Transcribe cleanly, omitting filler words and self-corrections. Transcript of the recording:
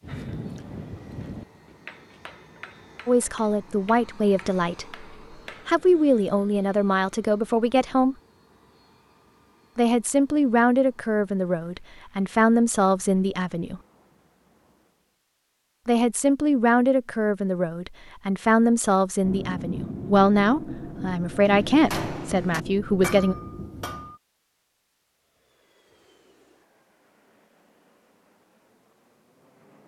Always call it the White Way of Delight. Have we really only another mile to go before we get home? They had simply rounded a curve in the road and found themselves in the avenue. Well now, I'm afraid I can't, said Matthew, who was getting...